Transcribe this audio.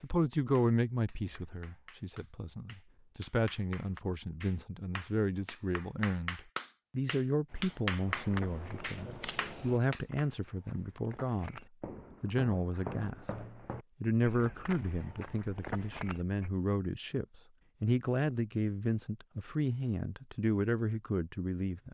"Suppose you go and make my peace with her," she said pleasantly, dispatching the unfortunate Vincent on this very disagreeable errand. "These are your people, Monseigneur," he said. "You will have to answer for them before God." The general was aghast. It had never occurred to him to think of the condition of the men who rowed his ships, and he gladly gave Vincent a free hand to do whatever he could to relieve them.